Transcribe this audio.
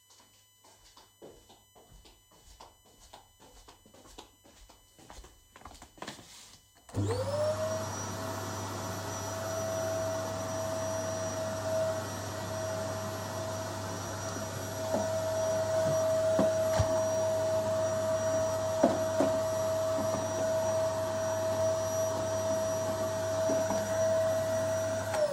(no speech)